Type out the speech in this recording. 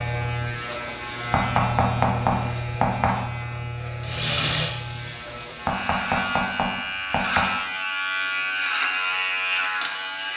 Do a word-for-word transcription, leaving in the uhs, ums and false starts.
(no speech)